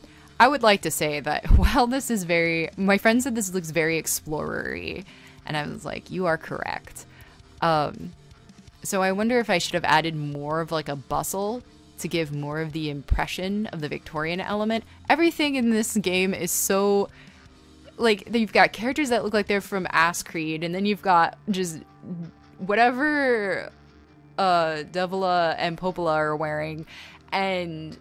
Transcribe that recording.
I would like to say that while this is my friend said this looks very explorer-y, and I was like, you are correct. So I wonder if I should have added more of like a bustle to give more of the impression of the Victorian element. Everything in this game is so, like, you've got characters that look like they're from Ass Creed, and then you've got just whatever Devila and Popola are wearing, and